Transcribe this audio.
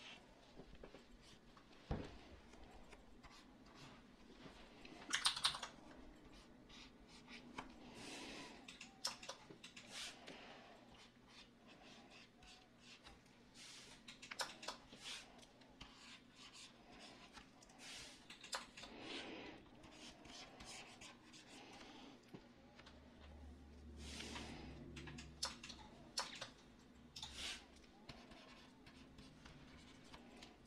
(no speech)